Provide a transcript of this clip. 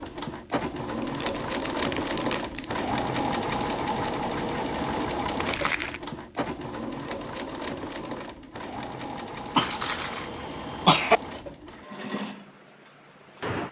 (no speech)